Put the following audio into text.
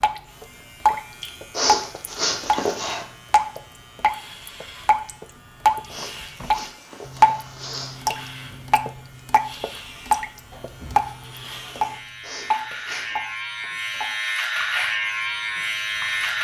(no speech)